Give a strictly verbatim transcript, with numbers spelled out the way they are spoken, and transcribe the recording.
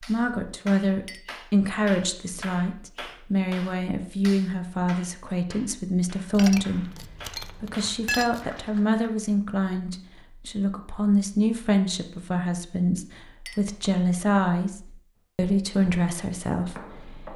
Margaret rather encouraged this light, merry way of viewing her father's acquaintance with Mister Thornton, because she felt that her mother was inclined to look upon this new friendship of her husband's with jealous eyes. Slowly to undress herself,